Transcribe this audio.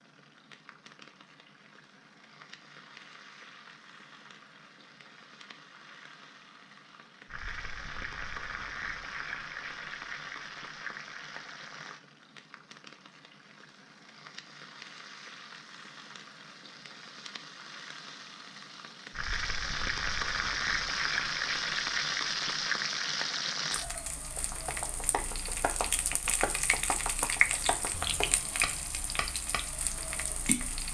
(no speech)